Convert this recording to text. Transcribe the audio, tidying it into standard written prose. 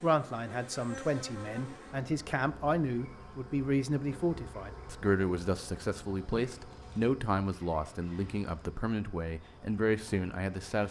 Grantline had some 20 men, and his camp, I knew, would be reasonably fortified. Girder was thus successfully placed. No time was lost in linking up the permanent way, and very soon I had the satisfaction